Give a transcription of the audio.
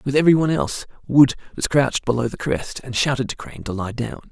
with everyone else, Wood was crouched below the crest and shouted to Crane to lie down.